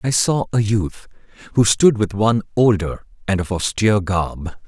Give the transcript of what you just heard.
I saw a youth who stood with one older and of austere garb.